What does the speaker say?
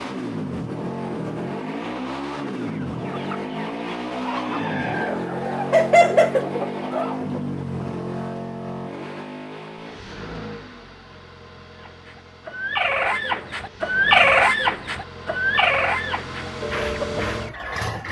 (no speech)